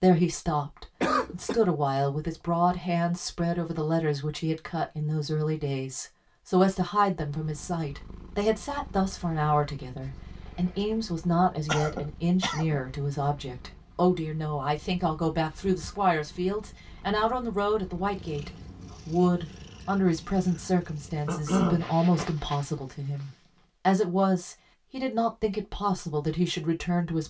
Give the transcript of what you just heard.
There he stopped, and stood a while with his broad hands spread over the letters which he had cut in those early days, so as to hide them from his sight. They had sat thus for an hour together, and Eames was not as yet an inch nearer to his object. "Oh dear, no, I think I'll go back through the squire's fields, and out on the road at the White Gate." Would, under his present circumstances, have been almost impossible to him. As it was, he did not think it possible that he should return to his